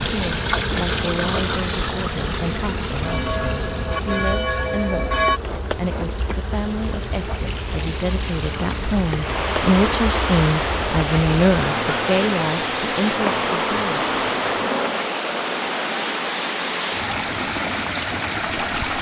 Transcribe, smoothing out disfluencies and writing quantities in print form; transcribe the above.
like a live recording from past a lifetime. He lived and looked, and it was to the family of Este that he dedicated that poem in which are seen, as in a mirror, the gay life, the intellectual days